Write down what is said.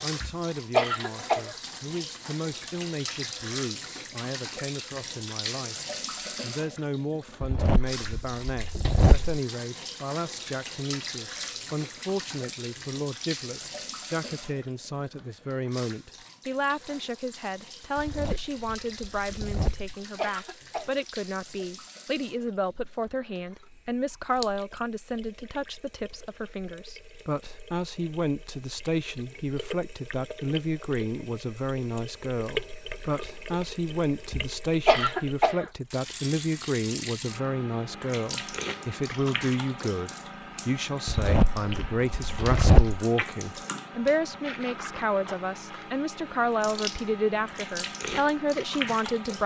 I'm tired of the old master. He is the most ill-natured brute I ever came across in my life, and there's no more fun to be made of the Baroness. At any rate, I'll ask Jack to meet you." Unfortunately for Lord Giblet, Jack appeared in sight at this very moment. He laughed and shook his head, telling her that she wanted to bribe him into taking her back, but it could not be. Lady Isabel put forth her hand, and Miss Carlyle condescended to touch the tips of her fingers. But as he went to the station he reflected that Olivia Green was a very nice girl. "If it will do you good, you shall say I'm the greatest rascal walking." Embarrassment makes cowards of us, and Mr. Carlyle repeated it after her, telling her that she wanted to